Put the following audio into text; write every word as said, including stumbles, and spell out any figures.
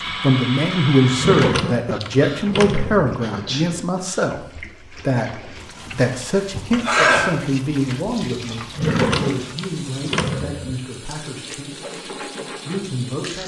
from the man who inserted that objectionable paragraph against myself, that that such hints of something being wrong with me was you going to affect Mister Packard's case. You can vote that